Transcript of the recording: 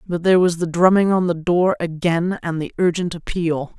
But there was the drumming on the door again and the urgent appeal.